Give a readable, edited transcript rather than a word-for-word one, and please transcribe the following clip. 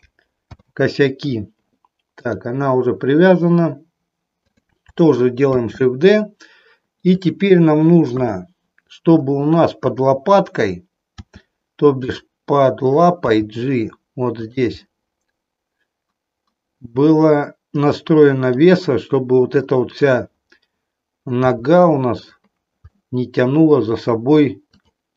косяки. Так, она уже привязана. Тоже делаем Shift-D. И теперь нам нужно, чтобы у нас под лопаткой, то бишь под лапой G, вот здесь, было настроено веса, чтобы вот эта вот вся нога у нас не тянула за собой